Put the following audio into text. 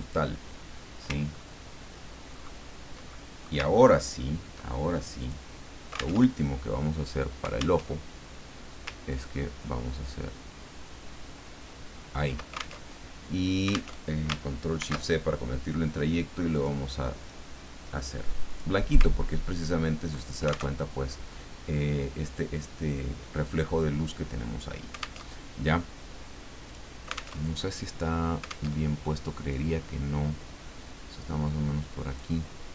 tal, ¿sí? Y ahora sí, lo último que vamos a hacer para el ojo es que vamos a hacer ahí. Y control shift C para convertirlo en trayecto, y lo vamos a hacer blanquito, porque es precisamente, si usted se da cuenta, pues este reflejo de luz que tenemos ahí. Ya no sé si está bien puesto, creería que no, está más o menos por aquí.